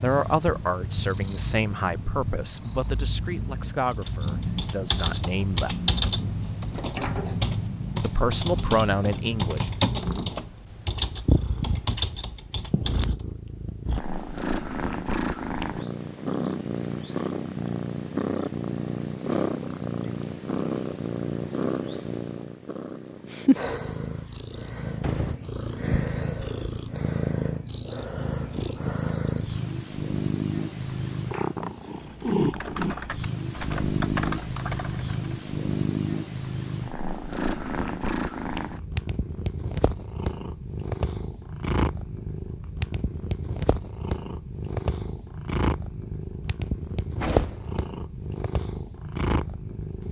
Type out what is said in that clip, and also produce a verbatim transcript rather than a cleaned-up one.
There are other arts serving the same high purpose, but the discreet lexicographer does not name them. The personal pronoun in English